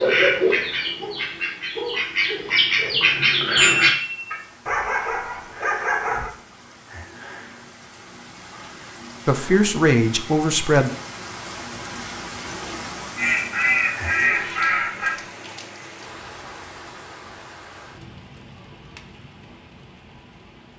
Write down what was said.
The fierce rage overspread.